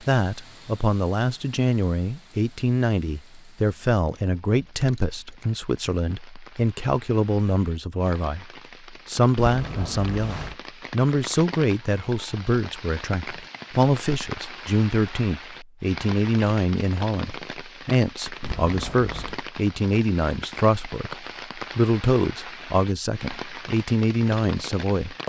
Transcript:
that, upon the last of January, 1890, there fell in a great tempest in Switzerland incalculable numbers of larvae, some black and some yellow, numbers so great that hosts of birds were attracted. Fall of fishes, June 13, 1889, in Holland. Ants, August 1, 1889, Strasbourg. Little toads, August 2, 1889, Savoy.